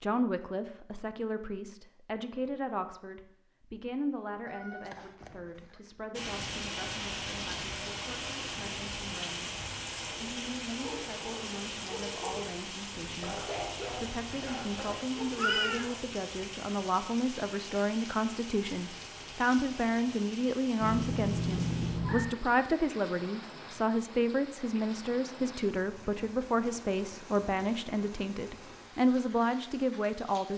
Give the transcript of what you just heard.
John Wycliffe, a secular priest, educated at Oxford, began in the latter end of Edward III to spread the doctrine of Reformation by his discourses, presence, and reign, and he made many disciples amongst men of all ranks and stations, protected in consulting and deliberating with the judges on the lawfulness of restoring the Constitution, found his barons immediately in arms against him, was deprived of his liberty, saw his favorites, his ministers, his tutor, butchered before his face, or banished and detainted, and was obliged to give way to all